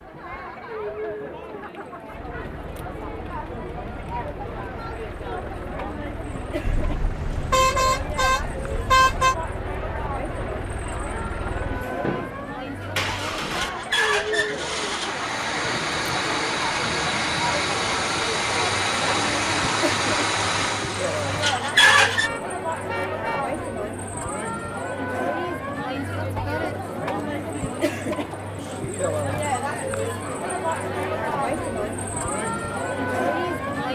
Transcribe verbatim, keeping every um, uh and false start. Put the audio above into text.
(no speech)